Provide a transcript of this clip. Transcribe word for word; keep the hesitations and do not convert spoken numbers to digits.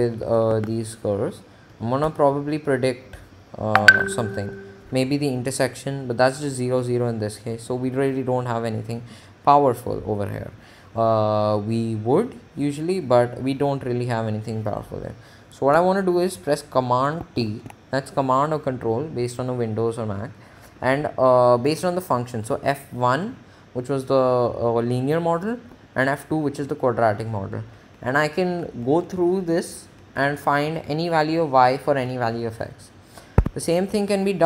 with uh, these curves, I'm gonna probably predict uh, something, maybe the intersection, but that's just zero zero in this case, so we really don't have anything powerful over here. Uh, we would usually, but we don't really have anything powerful there. So what I want to do is press Command T, that's command or control based on a Windows or Mac, and uh, based on the function, so F one, which was the uh, linear model, and F two, which is the quadratic model, and I can go through this and find any value of y for any value of x. The same thing can be done